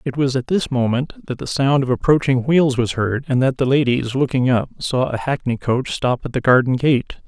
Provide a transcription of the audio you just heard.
It was at this moment that the sound of approaching wheels was heard, and that the ladies, looking up, saw a hackney coach stop at the garden gate.